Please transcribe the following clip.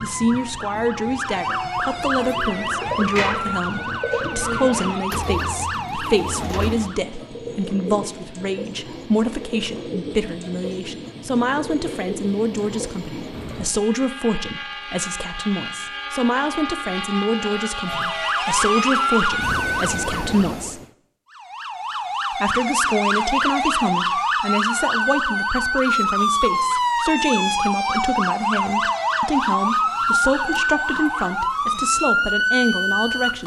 The senior squire drew his dagger, cut the leather points, and drew off the helm, disclosing the knight's face, a face white as death, and convulsed with rage, mortification, and bitter humiliation. So Myles went to France in Lord George's company, a soldier of fortune, as his captain was. So Myles went to France in Lord George's company, a soldier of fortune, as his captain was. After Gascoyne had taken off his helmet, and as he sat wiping the perspiration from his face, Sir James came up and took him by the hand. The hunting helm was so constructed in front as to slope at an angle in all directions